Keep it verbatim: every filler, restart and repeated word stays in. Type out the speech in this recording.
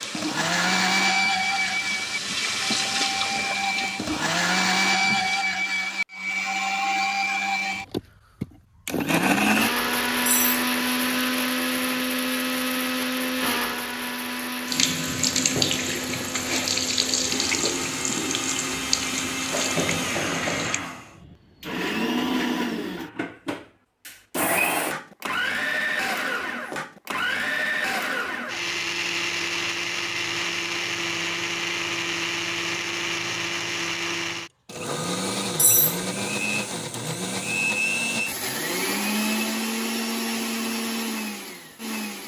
(no speech)